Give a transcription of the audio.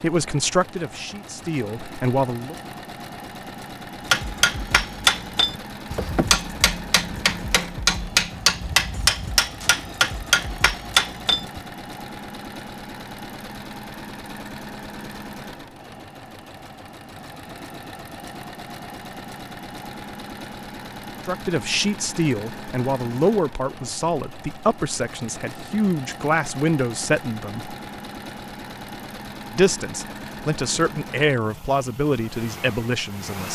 It was constructed of sheet steel, and while the lower part was solid, the upper sections had huge glass windows set in them. Distance lent a certain air of plausibility to these ebullitions in the